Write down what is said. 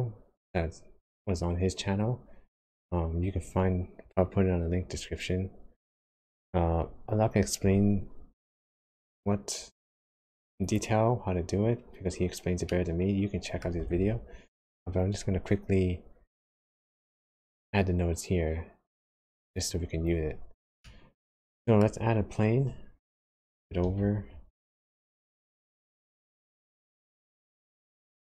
that was on his channel. You can find, I'll put it on the link description. I'm not going to explain what in detail how to do it because he explains it better than me. You can check out his video, but I'm just going to quickly add the nodes here just so we can use it. So let's add a plane, it over.